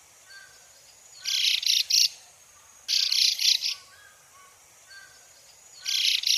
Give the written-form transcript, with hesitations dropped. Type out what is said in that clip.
(no speech)